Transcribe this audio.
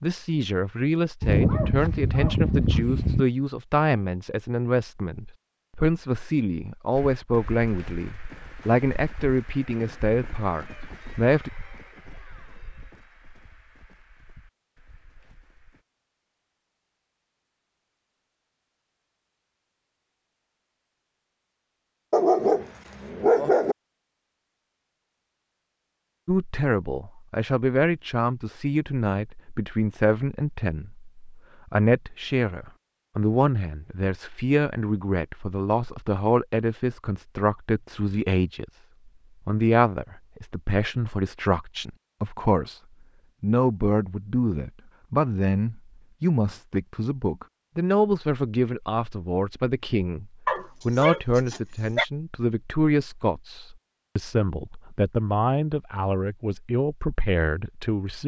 This seizure of real estate turned the attention of the Jews to the use of diamonds as an investment. Prince Vasili always spoke languidly, like an actor repeating a stale part. Too terrible. I shall be very charmed to see you tonight between 7 and 10. Annette Scherer. On the one hand, there is fear and regret for the loss of the whole edifice constructed through the ages. On the other is the passion for destruction. Of course, no bird would do that. But then, you must stick to the book. The nobles were forgiven afterwards by the king, who now turned his attention to the victorious Scots. Assembled that the mind of Alaric was ill prepared to receive